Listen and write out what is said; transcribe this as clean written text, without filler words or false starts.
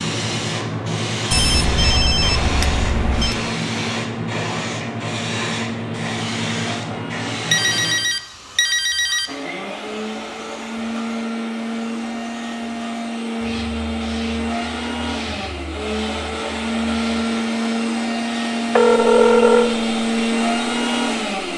(no speech)